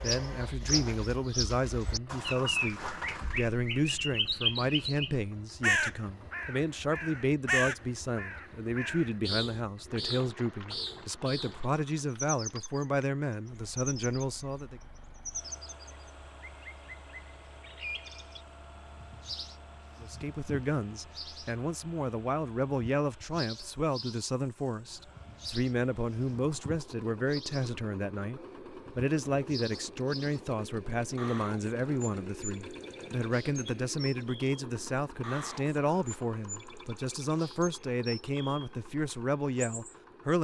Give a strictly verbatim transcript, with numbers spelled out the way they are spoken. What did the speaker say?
Then, after dreaming a little with his eyes open, he fell asleep, gathering new strength for mighty campaigns yet to come. The man sharply bade the dogs be silent, and they retreated behind the house, their tails drooping. Despite the prodigies of valor performed by their men, the Southern generals saw that they... escape with their guns, and once more the wild rebel yell of triumph swelled through the southern forest. Three men upon whom most rested were very taciturn that night, but it is likely that extraordinary thoughts were passing in the minds of every one of the three. They had reckoned that the decimated brigades of the South could not stand at all before him, but just as on the first day they came on with the fierce rebel yell,